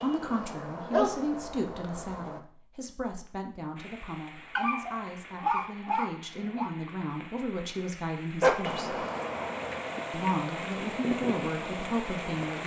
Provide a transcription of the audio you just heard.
On the contrary, he was sitting stooped in the saddle, his breast bent down to the pommel, and his eyes actively engaged in reading the ground over which he was guiding his horse. Long, looking forward with the hope of being released